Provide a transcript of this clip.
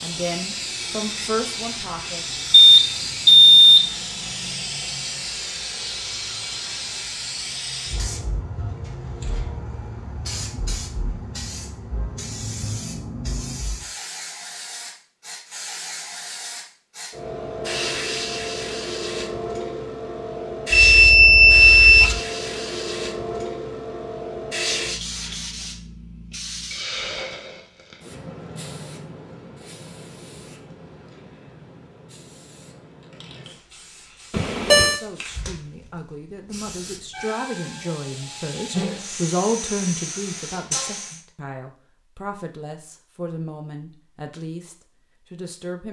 And then from first one pocket, extremely ugly that the mother's extravagant joy in first was all turned to grief about the second. Kyle, profitless for the moment at least, to disturb him